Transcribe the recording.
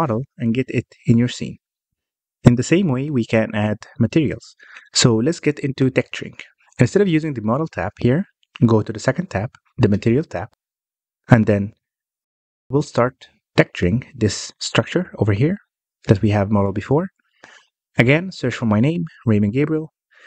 model and get it in your scene. In the same way, we can add materials. So let's get into texturing. Instead of using the model tab here, go to the second tab, the material tab, and then we'll start texturing this structure over here that we have modeled before. Again, search for my name, Raymond Gabriel,